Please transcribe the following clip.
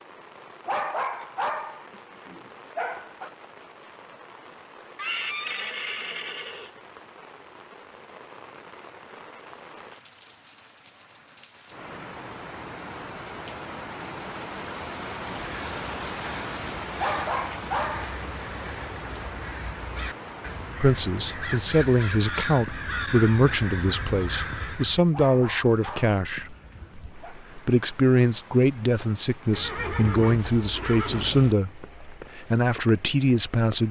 Princess is settling his account with a merchant of this place, with some dollars short of cash, but experienced great death and sickness in going through the Straits of Sunda, and after a tedious passage